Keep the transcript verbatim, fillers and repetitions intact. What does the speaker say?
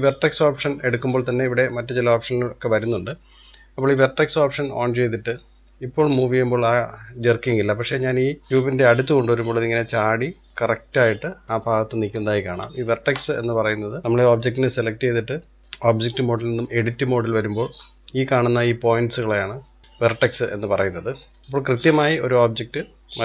Vertex option എടുക്കുമ്പോൾ തന്നെ ഇവിടെ മറ്റു ചില ഓപ്ഷനൊക്കെ വരുന്നുണ്ട്. അപ്പോൾ ഈ വെർട്ടെക്സ് ഓപ്ഷൻ ഓൺ ചെയ്തിട്ട് ഇപ്പോൾ മൂവ് ചെയ്യുമ്പോൾ ആ ജെർക്കിംഗ് ഇല്ല. പക്ഷേ ഞാൻ ഈ ക്യൂബിൻ്റെ അടുത്ത് കൊണ്ടുവരുമ്പോൾ ഇതിങ്ങനെ ചാടി കറക്റ്റായിട്ട് ആ ഭാഗത്ത് നിൽക്കുന്നതായി കാണാം. ഈ വെർട്ടെക്സ് എന്ന് പറയുന്നത് നമ്മൾ ഓബ്ജക്റ്റിനെ സെലക്ട് ചെയ്തിട്ട് ഓബ്ജക്റ്റ് മോഡിൽ നിന്നും എഡിറ്റ് മോഡിൽ വരുമ്പോൾ ഈ കാണുന്ന ഈ പോയിന്റ്സുകളെയാണ് വെർട്ടെക്സ് എന്ന് പറയുന്നത്. അപ്പോൾ കൃത്യമായി ഒരു ഓബ്ജക്റ്റ്